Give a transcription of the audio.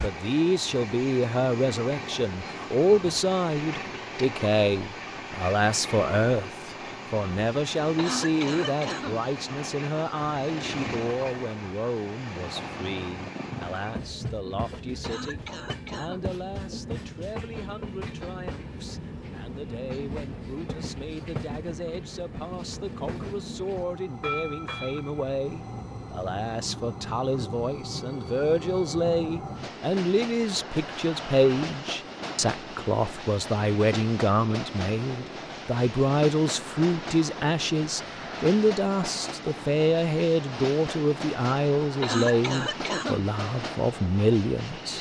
but these shall be her resurrection. All beside decay. Alas for earth, for never shall we see that brightness in her eyes she bore when Rome was free. Alas, the lofty city, and alas, the trebly 100 triumphs, and the day when Brutus made the dagger's edge surpass the conqueror's sword in bearing fame away. Alas for Tully's voice, and Virgil's lay, and Livy's pictured page. Sackcloth was thy wedding garment made, thy bridal's fruit is ashes. In the dust the fair-haired daughter of the Isles is laid, for love of millions